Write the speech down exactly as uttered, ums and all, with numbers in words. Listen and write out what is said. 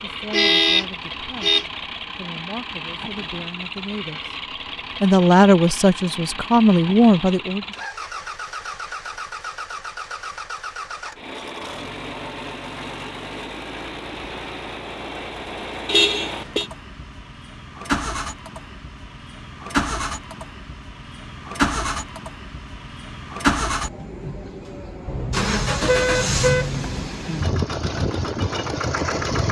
remarkable for the daring of the natives, and the latter was such as was commonly worn by the ordinary.